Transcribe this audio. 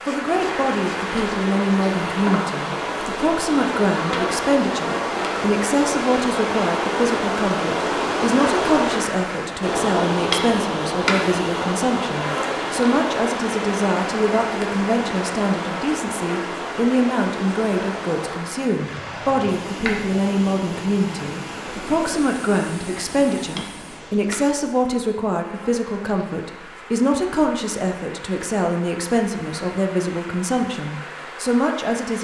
For the great body of the people in any modern community, the proximate ground of expenditure in excess of what is required for physical comfort is not a conscious effort to excel in the expensiveness of their visible consumption, so much as it is a desire to live up to the conventional standard of decency in the amount and grade of goods consumed. Body of the people in any modern community, the proximate ground of expenditure in excess of what is required for physical comfort is not a conscious effort to excel in the expensiveness of their visible consumption, so much as it is